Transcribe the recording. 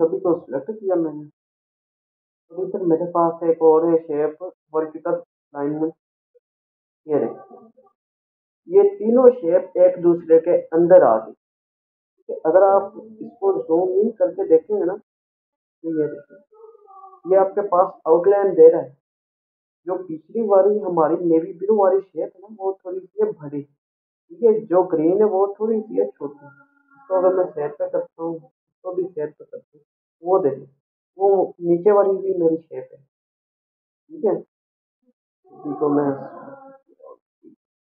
सभी को सिलेक्ट किया मैंने। तो इधर मेरे पास एक और है शेप वर्टिकल अलाइनमेंट, ये देखिए ये तीनों शेप एक दूसरे के अंदर आ गई। अगर आप इसको जूम इन करके देखेंगे ना तो ये देखिए ये आपके पास आउटलाइन दे रहा है। जो पिछली वाली हमारी नेवी ब्लू वाली शेप है ना वो थोड़ी सी है बड़ी, ठीक है, जो ग्रीन है वो थोड़ी सी है छोटी। तो अगर मैं सेट पे करता हूँ तो भी सेट पे करता हूँ, वो देखिए वो नीचे वाली भी मेरी शेप है, ठीक है। इसी को मैं